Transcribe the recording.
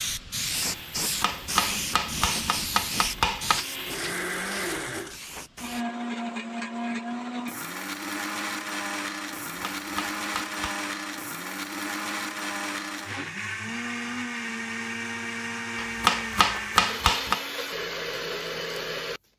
(no speech)